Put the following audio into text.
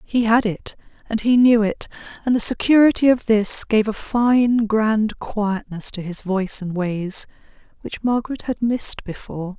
He had it, and he knew it, and the security of this gave a fine, grand quietness to his voice and ways, which Margaret had missed before.